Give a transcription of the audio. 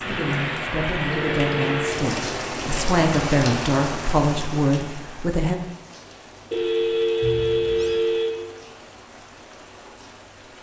Again, stepping into the dead man's stick, the swank of very dark, polished wood, with a heavy